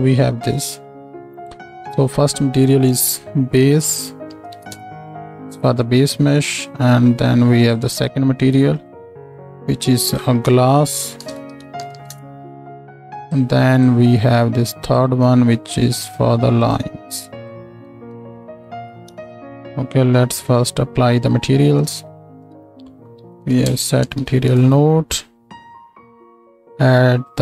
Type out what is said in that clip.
we have this. So first material is base for the base mesh, and then we have the second material which is a glass, and then we have this third one which is for the lines. Okay, let's first apply the materials. We have set material node, add